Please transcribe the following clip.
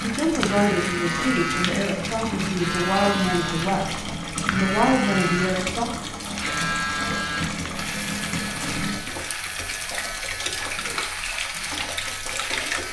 Gentle riders were recruited from the aristocracy of the wild men of the West, and the wild men of the aristocracy.